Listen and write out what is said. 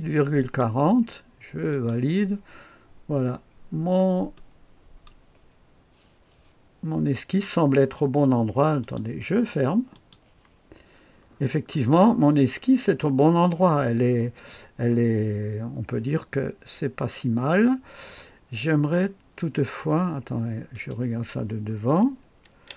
8,40, je valide. Voilà, mon esquisse semble être au bon endroit. Attendez, je ferme. Effectivement, mon esquisse est au bon endroit. On peut dire que c'est pas si mal. J'aimerais toutefois, attendez, je regarde ça de devant.